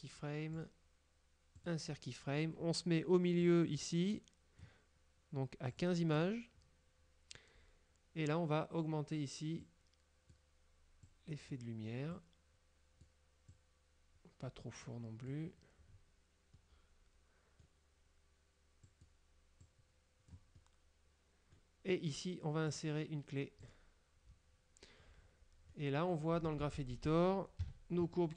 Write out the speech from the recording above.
keyframe, insert keyframe, on se met au milieu ici, donc à 15 images, et là on va augmenter ici l'effet de lumière, pas trop fort non plus. Et ici, on va insérer une clé. Et là, on voit dans le Graph Editor nos courbes